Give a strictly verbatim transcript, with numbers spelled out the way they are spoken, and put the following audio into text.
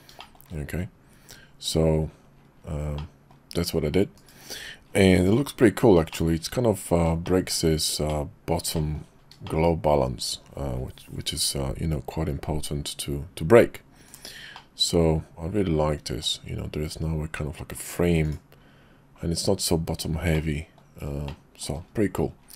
Okay, so um, that's what I did, and it looks pretty cool actually. It's kind of uh, breaks this uh, bottom glow balance, uh, which, which is uh, you know, quite important to to break. So I really like this. You know, there is now a kind of like a frame, and it's not so bottom heavy. Uh, so pretty cool.